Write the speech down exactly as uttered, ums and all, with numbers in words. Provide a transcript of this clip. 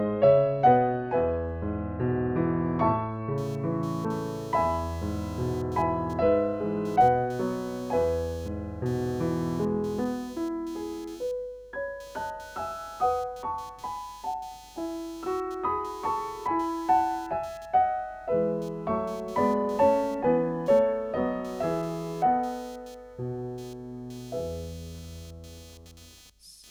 (no speech)